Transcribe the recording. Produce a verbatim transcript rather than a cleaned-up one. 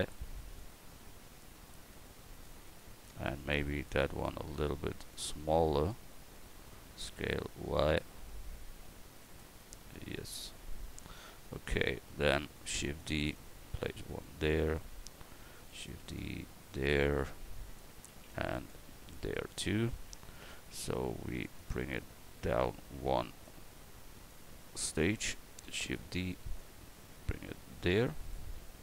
And maybe that one a little bit smaller. Scale Y. Yes. Okay, then Shift D, place one there. Shift D there. And there too. So we bring it down one stage. Shift D, bring it there.